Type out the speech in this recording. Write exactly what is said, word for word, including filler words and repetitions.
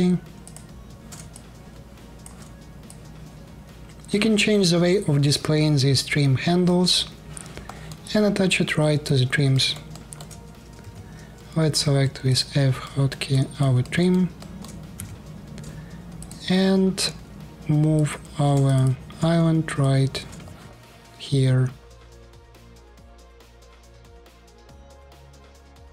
You can change the way of displaying these trim handles and attach it right to the trims. Let's select with F hotkey our trim and move our island right here.